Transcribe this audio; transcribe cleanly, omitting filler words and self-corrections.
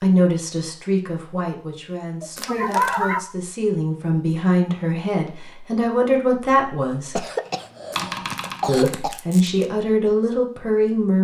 I noticed a streak of white which ran straight up towards the ceiling from behind her head, and I wondered what that was. And she uttered a little purring murmur.